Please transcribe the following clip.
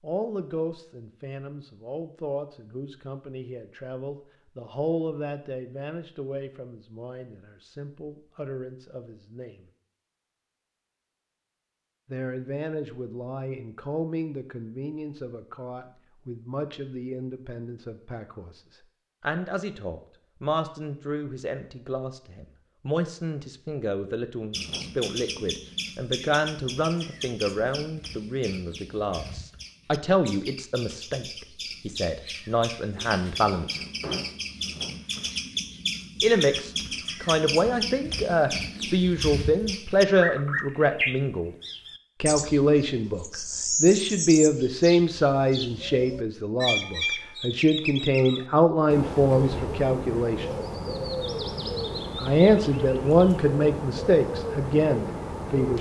all the ghosts and phantoms of old thoughts in whose company he had traveled the whole of that day vanished away from his mind at our simple utterance of his name. Their advantage would lie in combing the convenience of a cart with much of the independence of pack horses. And as he talked, Marston drew his empty glass to him, moistened his finger with a little spilt liquid, and began to run the finger round the rim of the glass. "I tell you, it's a mistake," he said, knife and hand balanced. "In a mixed kind of way, I think. The usual thing, pleasure and regret mingled." Calculation book. This should be of the same size and shape as the logbook, and should contain outline forms for calculation. I answered that one could make mistakes, again, if he was